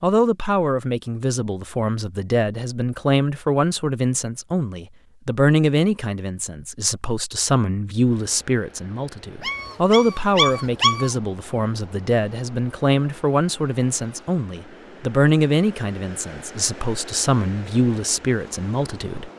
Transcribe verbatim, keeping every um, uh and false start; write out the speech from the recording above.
Although the power of making visible the forms of the dead has been claimed for one sort of incense only, the burning of any kind of incense is supposed to summon viewless spirits in multitude. Although the power of making visible the forms of the dead has been claimed for one sort of incense only, the burning of any kind of incense is supposed to summon viewless spirits in multitude.